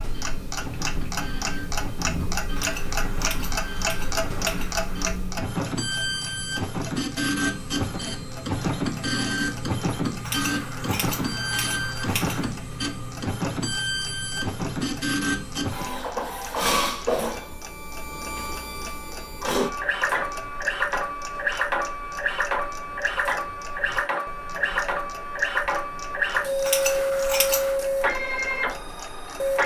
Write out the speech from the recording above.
(no speech)